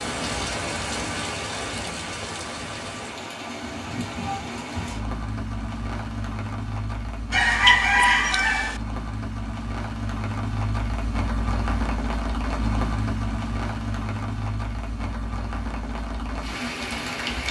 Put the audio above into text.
(no speech)